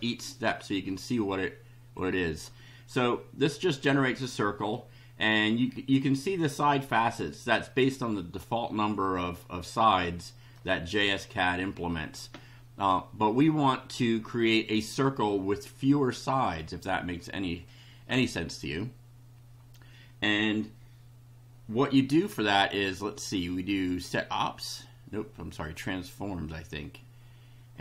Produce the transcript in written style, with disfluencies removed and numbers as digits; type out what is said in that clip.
each step so you can see what it is. So this just generates a circle, and you can see the side facets. That's based on the default number of sides that JSCAD implements. But we want to create a circle with fewer sides, if that makes any sense to you. And what you do for that is, let's see, we do set ops. Nope, I'm sorry, transforms, I think.